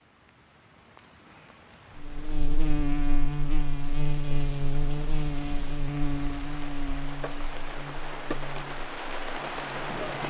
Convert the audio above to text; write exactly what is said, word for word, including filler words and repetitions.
(no speech)